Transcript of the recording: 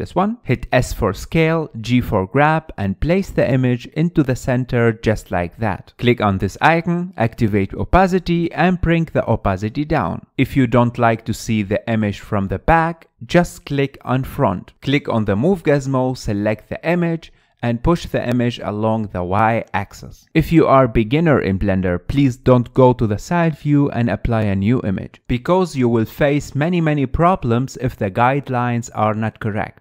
this one. Hit S for scale, G for grab, and place the image into the center just like that. Click on this icon, activate opacity, and bring the opacity down. If you don't like to see the image from the back, just click on front. Click on the Move Gizmo, select the image, and push the image along the Y-axis. If you are beginner in Blender, please don't go to the side view and apply a new image, because you will face many problems if the guidelines are not correct.